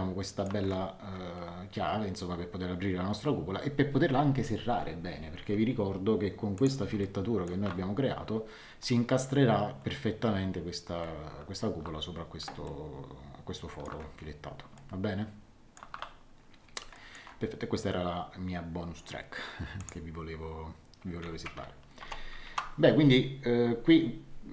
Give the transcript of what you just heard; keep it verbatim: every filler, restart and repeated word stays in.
questa bella uh, chiave, insomma, per poter aprire la nostra cupola e per poterla anche serrare bene, perché vi ricordo che con questa filettatura che noi abbiamo creato si incastrerà perfettamente questa, questa cupola sopra questo, questo foro filettato, va bene? Perfetto, questa era la mia bonus track che vi volevo, vi volevo esibire. Beh, quindi eh, qui